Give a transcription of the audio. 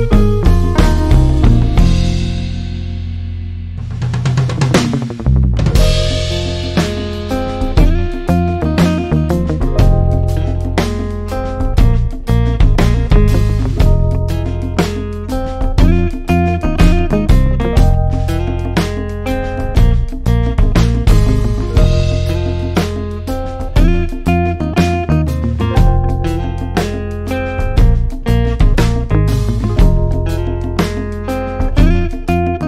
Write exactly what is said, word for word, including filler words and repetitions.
(no speech)